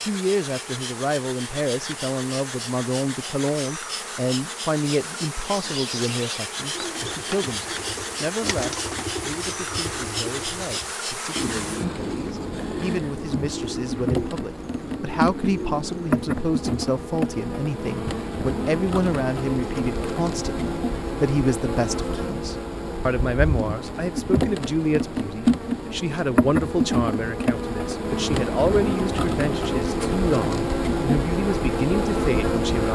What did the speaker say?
2 years after his arrival in Paris, he fell in love with Madame de Colombe, and finding it impossible to win her affections, he killed himself. Nevertheless, Louis XV was very polite, particularly even with his mistresses when in public. But how could he possibly have supposed himself faulty in anything, when everyone around him repeated constantly that he was the best of kings? Part of my memoirs, I have spoken of Juliet's beauty. She had a wonderful charm in her countenance, but she had already used her advantages too long, and her beauty was beginning to fade when she arrived.